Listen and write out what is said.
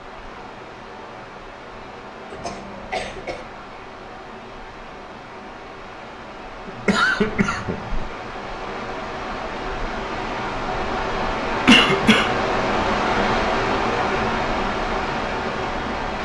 (no speech)